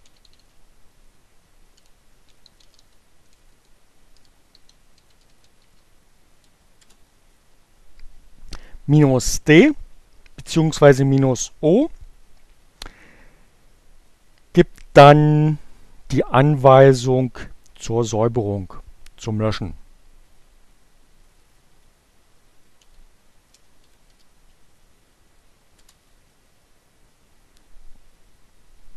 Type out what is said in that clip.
minus d bzw. minus o gibt dann die Anweisung zur Säuberung, zum Löschen.